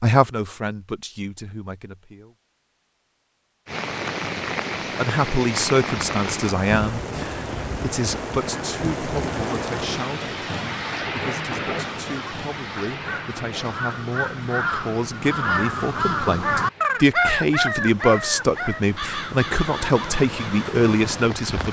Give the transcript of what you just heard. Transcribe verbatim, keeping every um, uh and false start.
I have no friend but you to whom I can appeal. Unhappily circumstanced as I am, it is but too probable that I shall complain, because it is but too probably that I shall have more and more cause given me for complaint. The occasion for the above stuck with me, and I could not help taking the earliest notice of the